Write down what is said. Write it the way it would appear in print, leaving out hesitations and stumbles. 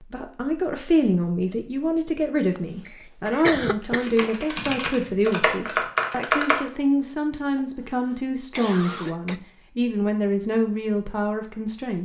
But I got a feeling on me that you wanted to get rid of me, and I all the time doing the best I could for the horses. The fact is that things sometimes become too strong for one, even when there is no real power of constraint.